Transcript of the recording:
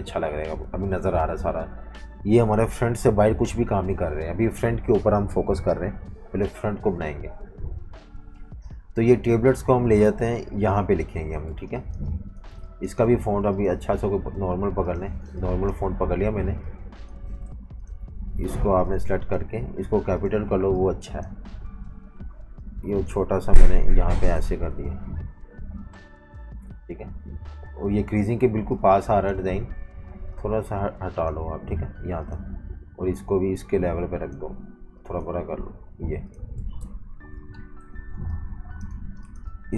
अच्छा लग रहा है, अभी नज़र आ रहा है सारा। ये हमारे फ्रंट से बाहर कुछ भी काम नहीं कर रहे हैं, अभी फ्रंट के ऊपर हम फोकस कर रहे हैं, पहले फ्रंट को बनाएंगे। तो ये टेबलेट्स को हम ले जाते हैं, यहाँ पे लिखेंगे हम, ठीक है। इसका भी फ़ॉन्ट अभी अच्छा सा नॉर्मल पकड़ लें, नॉर्मल फ़ॉन्ट पकड़ लिया मैंने। इसको आपने सेलेक्ट करके इसको कैपिटल कर लो, वो अच्छा है। ये छोटा सा मैंने यहाँ पे ऐसे कर दिया, ठीक है। और ये क्रीजिंग के बिल्कुल पास आ रहा है डिज़ाइन, थोड़ा सा हटा लो आप, ठीक है, यहाँ तक। और इसको भी इसके लेवल पे रख दो, थोड़ा बड़ा कर लो। ये